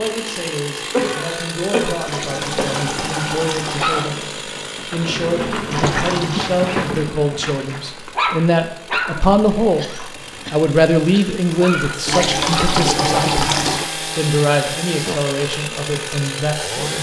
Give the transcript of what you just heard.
All I would say is that in your department, in short, they're called shortings. In that, upon the whole, I would rather leave England with such impetus as I possess than derive any acceleration of it from that quarter.